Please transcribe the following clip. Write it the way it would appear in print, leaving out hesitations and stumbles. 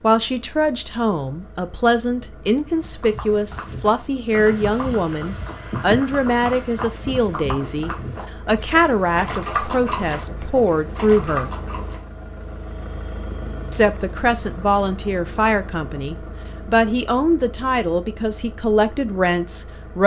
While she trudged home, a pleasant, inconspicuous, fluffy-haired young woman, undramatic as a field daisy, a cataract of protest poured through her. Except the Crescent Volunteer Fire Company, but he owned the title because he collected rents,